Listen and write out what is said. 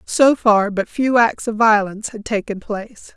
So far, but few acts of violence had taken place.